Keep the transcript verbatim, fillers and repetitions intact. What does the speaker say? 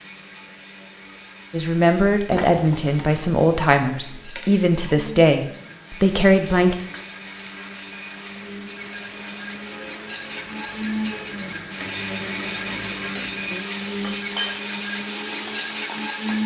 He is remembered at Edmonton by some old-timers, even to this day. They carried blankets.